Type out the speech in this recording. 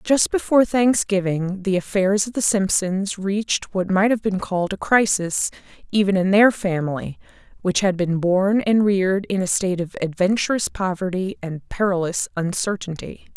Just before Thanksgiving, the affairs of the Simpsons reached what might have been called a crisis, even in their family, which had been born and reared in a state of adventurous poverty and perilous uncertainty.